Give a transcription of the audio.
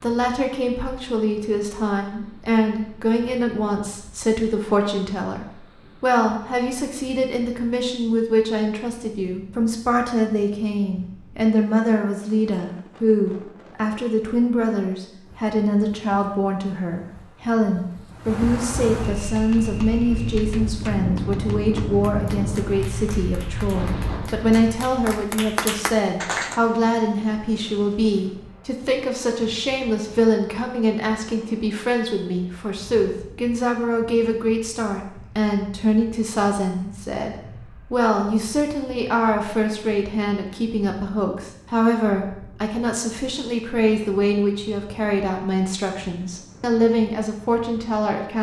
The latter came punctually to his time, and, going in at once, said to the fortune-teller, "Well, have you succeeded in the commission with which I entrusted you?" From Sparta they came, and their mother was Leda, who, after the twin brothers, had another child born to her, Helen, for whose sake the sons of many of Jason's friends were to wage war against the great city of Troy. But when I tell her what you have just said, how glad and happy she will be, to think of such a shameless villain coming and asking to be friends with me, forsooth." Genzaburô gave a great start, and, turning to Sazen, said, "Well, you certainly are a first-rate hand at keeping up a hoax. However, I cannot sufficiently praise the way in which you have carried out my instructions. Living as a fortune-teller at